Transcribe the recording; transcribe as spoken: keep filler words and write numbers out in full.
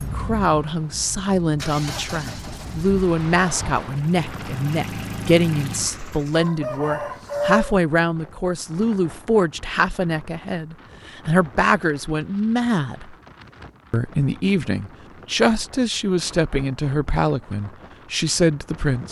The crowd hung silent on the track. Lulu and Mascot were neck and neck, getting in splendid work. Halfway round the course, Lulu forged half a neck ahead, and her backers went mad. In the evening, just as she was stepping into her palanquin, she said to the prince,